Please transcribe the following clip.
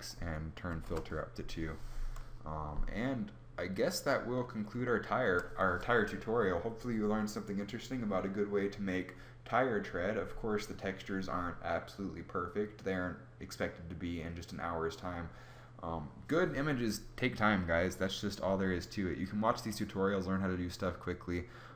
and turn filter up to 2. And I guess that will conclude our tire tutorial. Hopefully you learned something interesting about a good way to make tire tread. Of course the textures aren't absolutely perfect. They aren't expected to be in just an hour's time. Good images take time, guys. That's just all there is to it. You can watch these tutorials, learn how to do stuff quickly,